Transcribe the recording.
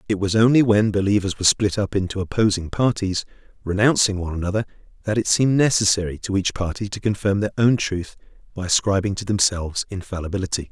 It was only when believers were split up into opposing parties, renouncing one another, that it seemed necessary to each party to confirm their own truth by ascribing to themselves infallibility.